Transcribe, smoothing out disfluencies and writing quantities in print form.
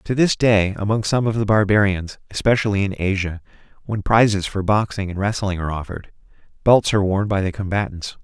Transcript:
To this day, among some of the barbarians, especially in Asia, when prizes for boxing and wrestling are offered, belts are worn by the combatants.